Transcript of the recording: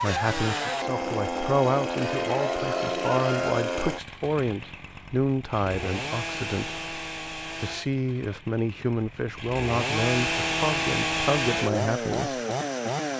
My happiness itself do I throw out into all places far and wide, 'twixt Orient, noontide, and Occident, to see if many human fish will not learn to hug and tug at my happiness.